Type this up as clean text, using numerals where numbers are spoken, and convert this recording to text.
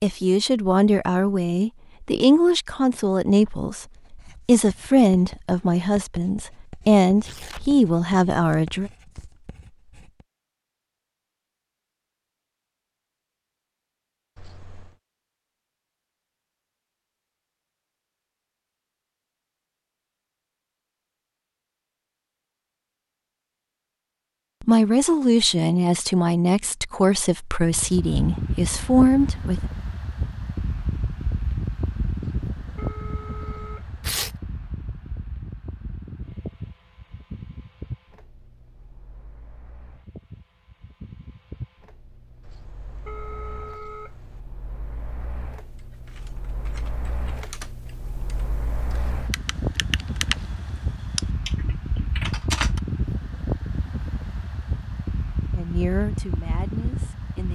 If you should wander our way, the English consul at Naples is a friend of my husband's, and he will have our address. My resolution as to my next course of proceeding is formed with nearer to madness